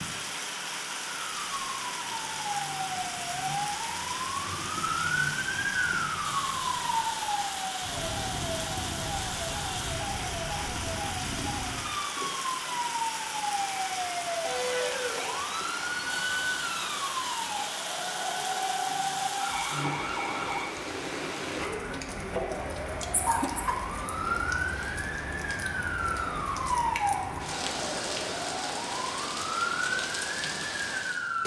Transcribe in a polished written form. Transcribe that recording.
(no speech)